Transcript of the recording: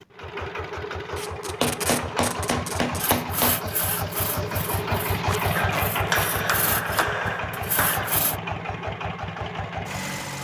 (no speech)